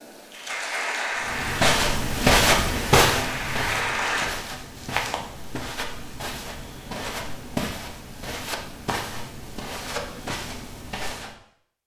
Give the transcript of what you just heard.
(no speech)